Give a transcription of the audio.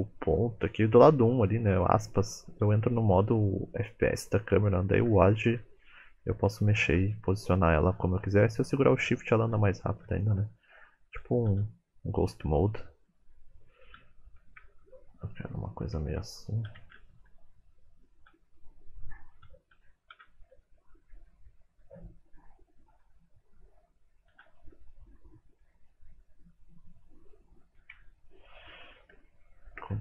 o ponto aqui do lado 1 ali, né, aspas, eu entro no modo FPS da câmera, daí o WASD eu posso mexer e posicionar ela como eu quiser. Se eu segurar o Shift ela anda mais rápido ainda, né, tipo um Ghost Mode. Eu quero uma coisa meio assim.